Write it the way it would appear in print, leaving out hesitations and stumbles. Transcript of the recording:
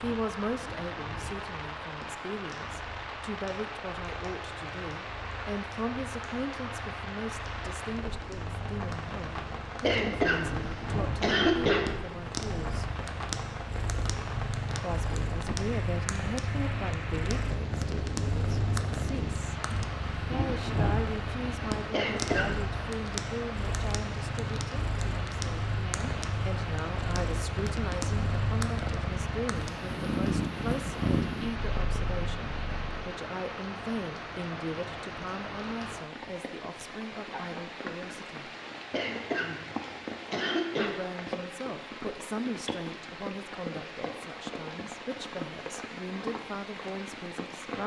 He was most able, certainly from experience, to direct what I ought to do, and from his acquaintance with the most distinguished works then in health, influence me to obtain aid for my cause. Crosby was aware that he had had one very great step towards success. Why should I refuse my brother's valued friend the room which I am distributing to himself now? And now I was scrutinizing the conduct of Miss Burney with the most close and eager observation, which I in vain endeavoured to palm on myself as the offspring of idle curiosity. Brand himself put some restraint upon his conduct at such times, which perhaps rendered Father Vaughan's presence